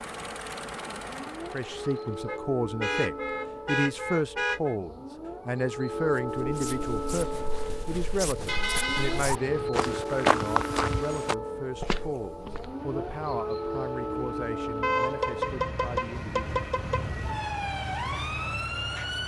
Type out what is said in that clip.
fresh sequence of cause and effect. It is first cause, and as referring to an individual purpose, it is relative, and it may therefore be spoken of as relative first cause, or the power of primary causation manifested by the individual.